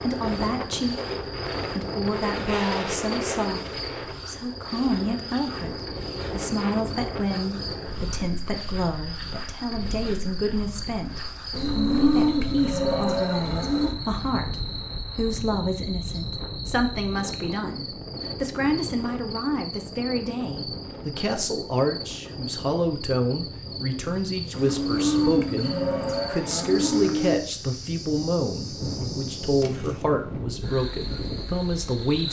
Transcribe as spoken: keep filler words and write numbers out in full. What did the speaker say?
And on that cheek, and o'er that brow so soft, so calm yet eloquent, the smiles that win, the tints that glow, that tell of days in goodness spent, combine at peace with our beloved, a heart whose love is innocent. Something must be done. This Grandison might arrive this very day. The castle arch, whose hollow tone returns each whisper spoken, could scarcely catch the feeble moan which told her heart was broken. Dumb as the waves